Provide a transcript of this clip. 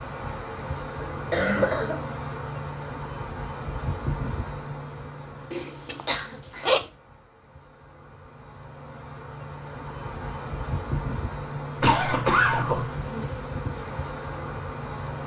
(no speech)